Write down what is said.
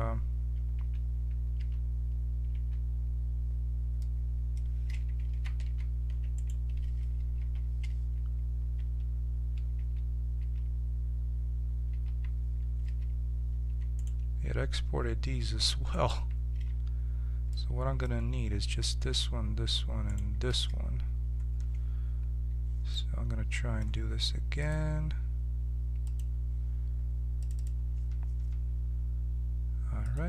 It exported these as well. So what I'm gonna need is just this one, and this one. So I'm gonna try and do this again. Alright.